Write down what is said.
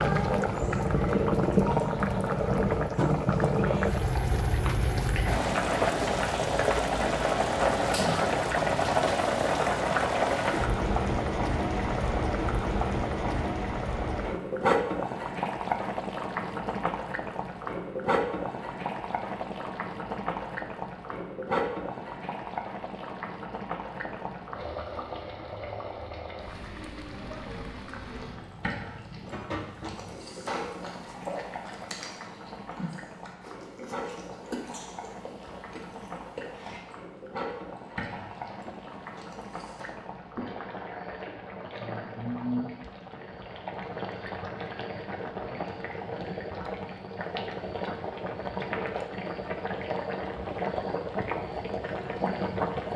(no speech)